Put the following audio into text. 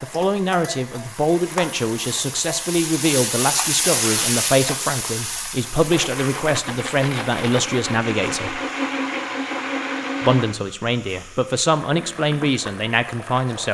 The following narrative of the bold adventure which has successfully revealed the last discoveries and the fate of Franklin is published at the request of the friends of that illustrious navigator. Abundance of its reindeer, but for some unexplained reason they now confine themselves